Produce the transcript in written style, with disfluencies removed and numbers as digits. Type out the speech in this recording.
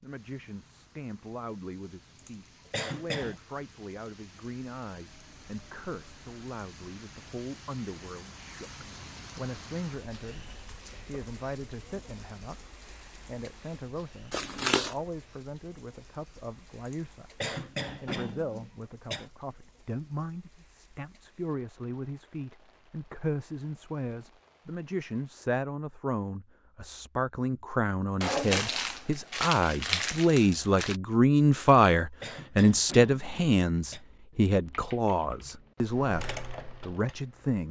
The magician stamped loudly with his feet, glared frightfully out of his green eyes, and cursed so loudly that the whole underworld shook. When a stranger enters, he is invited to sit in hammock, and at Santa Rosa, we were always presented with a cup of guayusa, in Brazil with a cup of coffee. Don't mind if he stamps furiously with his feet, and curses and swears. The magician sat on a throne, a sparkling crown on his head. His eyes blazed like a green fire, and instead of hands, he had claws. His left, the wretched thing